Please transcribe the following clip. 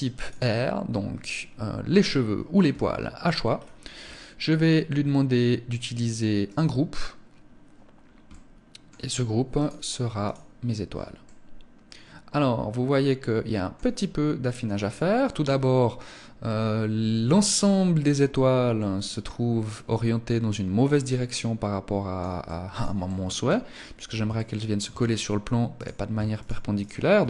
type hair, donc les cheveux ou les poils à choix. Je vais lui demander d'utiliser un groupe, et ce groupe sera mes étoiles. Alors, vous voyez qu'il y a un petit peu d'affinage à faire. Tout d'abord, l'ensemble des étoiles se trouve orienté dans une mauvaise direction par rapport à mon souhait, puisque j'aimerais qu'elles viennent se coller sur le plan, pas de manière perpendiculaire.